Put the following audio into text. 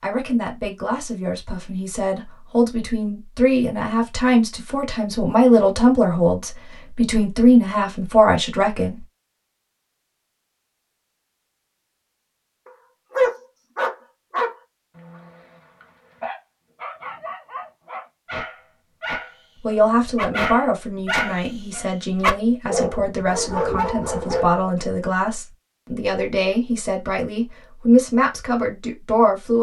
I reckon that big glass of yours, Puffin, he said, holds between 3.5 times to 4 times what my little tumbler holds. Between 3.5 and 4, I should reckon. Well, you'll have to let me borrow from you tonight, he said genially, as he poured the rest of the contents of his bottle into the glass. The other day, he said brightly, when Miss Mapp's cupboard door flew